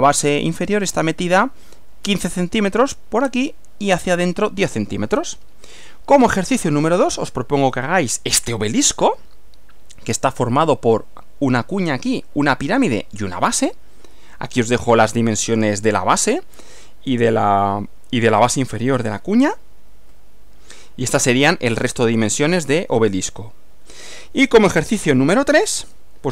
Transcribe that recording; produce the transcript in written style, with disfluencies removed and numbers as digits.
La base inferior está metida 15 centímetros por aquí y hacia adentro 10 centímetros. Como ejercicio número 2 os propongo que hagáis este obelisco, que está formado por una cuña aquí, una pirámide y una base. Aquí os dejo las dimensiones de la base y de la base inferior de la cuña. Y estas serían el resto de dimensiones de obelisco. Y como ejercicio número 3...